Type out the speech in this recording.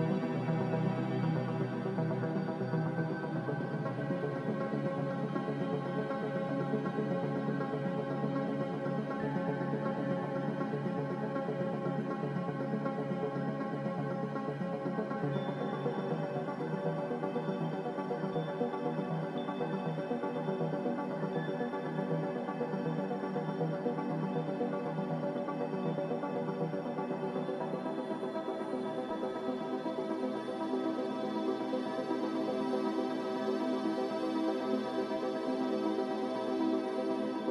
(no speech)